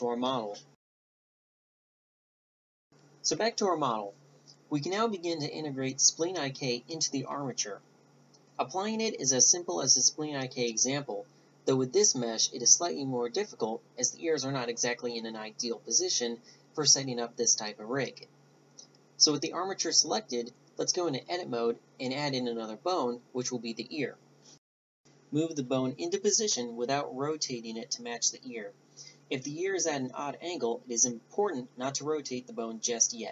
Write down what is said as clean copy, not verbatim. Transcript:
to our model. So back to our model. We can now begin to integrate spleen IK into the armature. Applying it is as simple as the spleen IK example, though with this mesh it is slightly more difficult as the ears are not exactly in an ideal position for setting up this type of rig. So with the armature selected, let's go into edit mode and add in another bone, which will be the ear. Move the bone into position without rotating it to match the ear. If the ear is at an odd angle, it is important not to rotate the bone just yet.